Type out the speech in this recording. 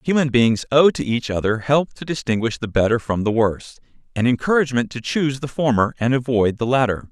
Human beings owe to each other help to distinguish the better from the worse, and encouragement to choose the former and avoid the latter.